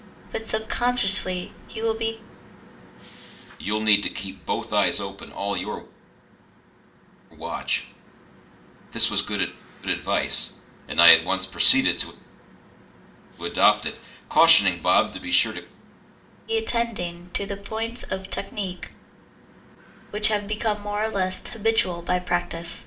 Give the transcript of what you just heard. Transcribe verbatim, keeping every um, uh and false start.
But subconsciously, you will be... You'll need to keep both eyes open all your watch. This was good, good advice, and I at once proceeded to, to adopt it, cautioning Bob to be sure to be attending to the points of technique which have become more or less habitual by practice.